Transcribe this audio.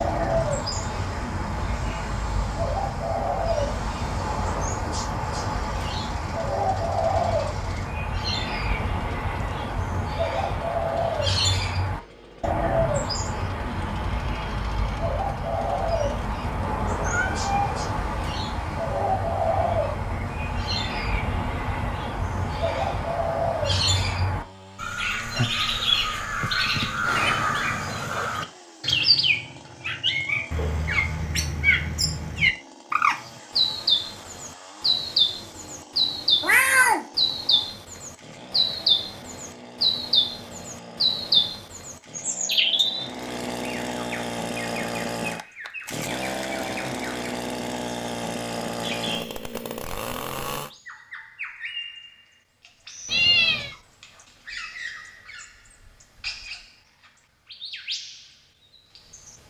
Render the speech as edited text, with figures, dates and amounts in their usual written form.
(no speech)